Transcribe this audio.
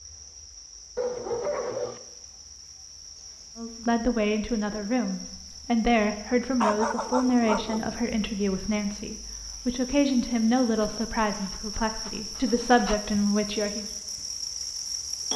Led the way into another room, and there heard from Rose the full narration of her interview with Nancy, which occasioned him no little surprise and perplexity to the subject in which